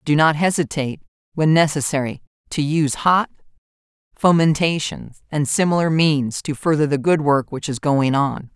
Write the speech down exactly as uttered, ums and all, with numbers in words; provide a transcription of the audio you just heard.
Do not hesitate, when necessary, to use hot fomentations and similar means to further the good work which is going on.